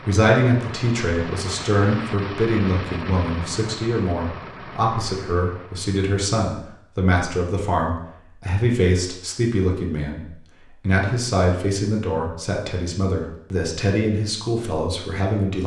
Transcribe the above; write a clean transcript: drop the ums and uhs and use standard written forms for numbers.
Residing at the tea tray was a stern, forbidding-looking woman of 60 or more. Opposite her was seated her son, the master of the farm, a heavy-faced, sleepy-looking man. And at his side, facing the door, sat Teddy's mother. As Teddy and his schoolfellows were having a